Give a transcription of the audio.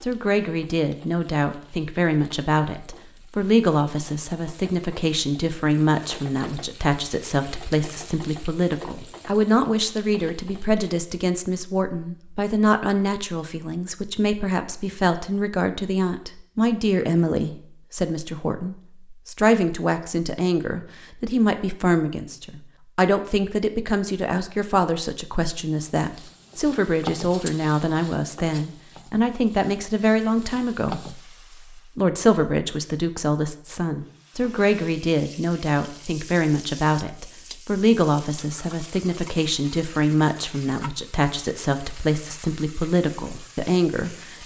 Sir Gregory did, no doubt, think very much about it, for legal offices have a signification differing much from that which attaches itself to places simply political. I would not wish the reader to be prejudiced against Miss Wharton by the not unnatural feelings which may perhaps be felt in regard to the aunt. "My dear Emily," said Mr. Wharton, striving to wax into anger, that he might be firm against her, "I don't think that it becomes you to ask your father such a question as that. Silverbridge is older now than I was then, and I think that makes it a very long time ago." Lord Silverbridge was the Duke's eldest son. Sir Gregory did, no doubt, think very much about it, for legal offices have a signification differing much from that which attaches itself to places simply political. The anger